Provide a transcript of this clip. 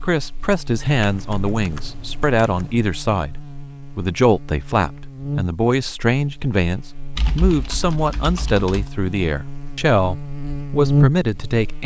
Chris pressed his hands on the wings, spread out on either side. With a jolt they flapped, and the boy's strange conveyance moved somewhat unsteadily through the air. Chell was permitted to take